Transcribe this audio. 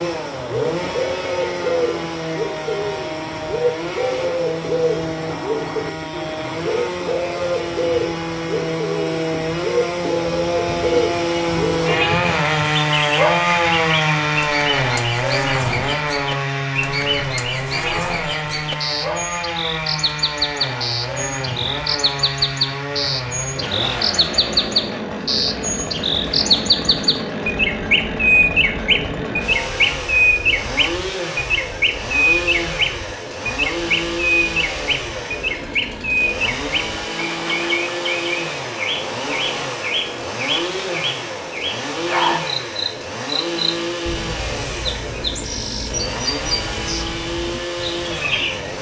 (no speech)